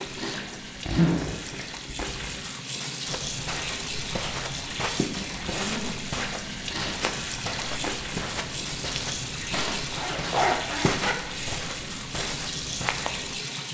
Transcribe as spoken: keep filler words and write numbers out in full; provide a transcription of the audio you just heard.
(no speech)